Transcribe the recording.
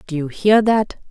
Do you hear that?